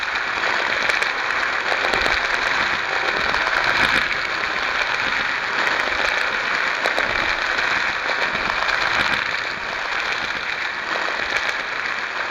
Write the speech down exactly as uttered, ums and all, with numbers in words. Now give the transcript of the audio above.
(no speech)